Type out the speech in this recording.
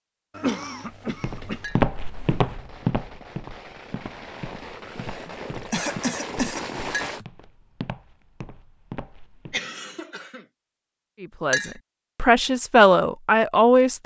Be pleasant. Precious fellow, I always